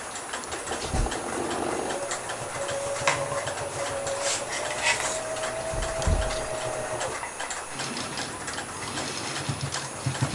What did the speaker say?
(no speech)